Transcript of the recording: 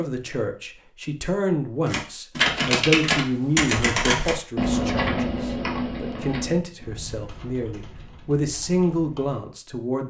of the church she turned once as though to renew her preposterous charges, but contented herself merely with a single glance toward